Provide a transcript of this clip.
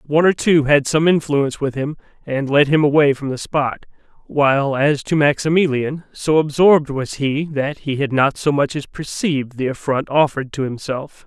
1 or 2 had some influence with him and led him away from the spot, while as to Maximilian, so absorbed was he that he had not so much as perceived the affront offered to himself.